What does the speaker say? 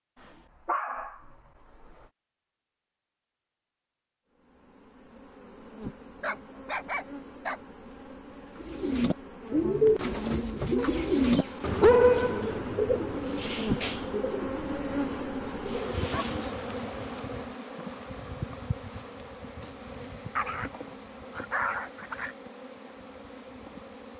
(no speech)